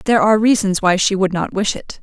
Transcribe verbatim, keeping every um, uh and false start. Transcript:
There are reasons why she would not wish it.